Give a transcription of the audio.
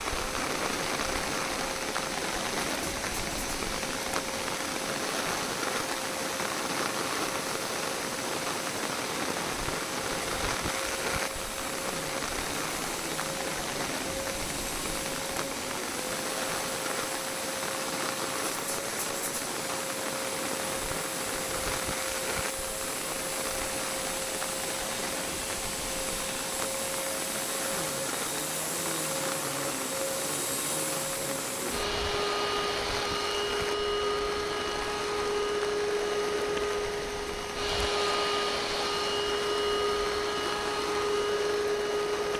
(no speech)